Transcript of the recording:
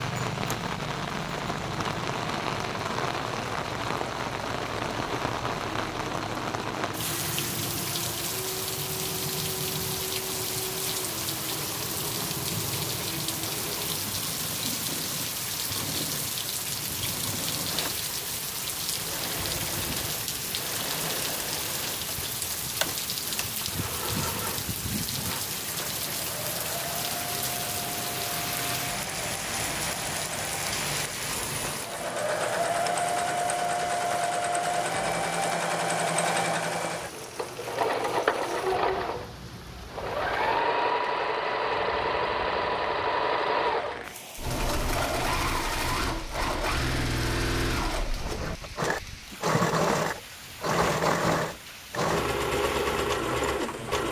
(no speech)